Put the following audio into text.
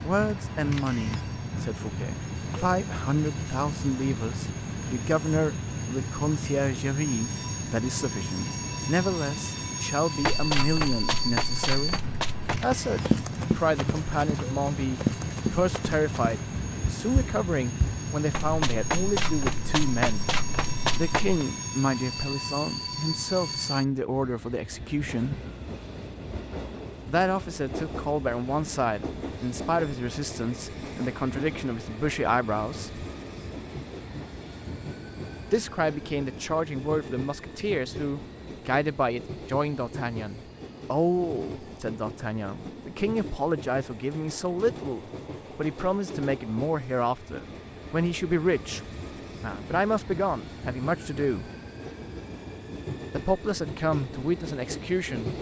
"Words and money," said Fouquet. "500,000 livres to govern the Conciergerie; that is sufficient. Nevertheless, it shall be 1,000,000 if necessary." "As such!" cried the companions of Menneville, at first terrified, but soon recovering when they found they had only to do with two men. "The king, my dear Pelisson, himself signed the order for the execution." That officer took Colbert on one side, and in spite of his resistance, and the contradiction of his bushy eyebrows, this cry became the charging word for the musketeers, who, guided by it, joined D'Artagnan. "Oh!" said D'Artagnan, "the king apologized for giving me so little, but he promised to make it more hereafter, when he should be rich. But I must be gone, having much to do." The populace had come to witness an execution,